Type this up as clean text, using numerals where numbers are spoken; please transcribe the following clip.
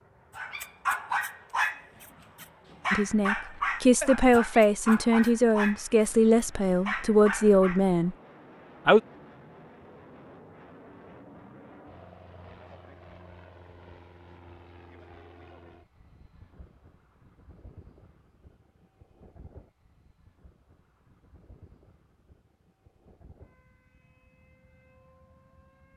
his neck, kissed the pale face, and turned his own, scarcely less pale, towards the old man. Out.